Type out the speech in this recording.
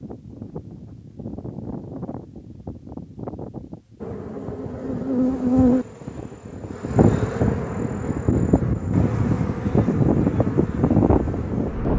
(no speech)